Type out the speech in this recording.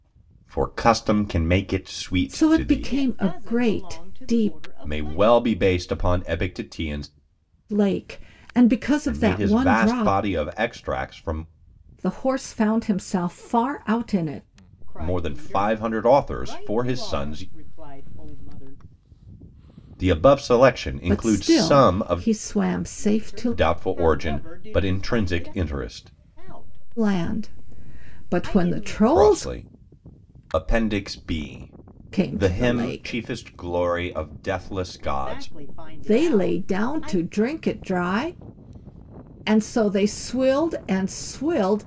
For custom can make it sweet. So it became a great, deep, may well be based upon Epictetean's lake, and because of that one drop, his vast body of extracts from the horse found himself far out in it. More than 500 authors for his sons. The above selection includes some of he swam safe to doubtful origin, but intrinsic interest. Land. But when the trolls Appendix B came the hymn lake, chiefest glory of deathless gods, they lay down to drink it dry, and so they swilled and swilled